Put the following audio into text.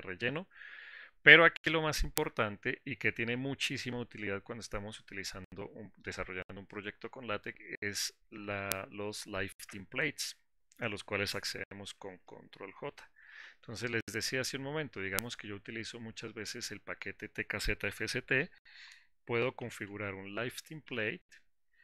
relleno. Pero aquí lo más importante y que tiene muchísima utilidad cuando estamos desarrollando un proyecto con LaTeX es los Live Templates, a los cuales accedemos con Control J. Entonces les decía hace un momento, digamos que yo utilizo muchas veces el paquete tkzfst, puedo configurar un Live Template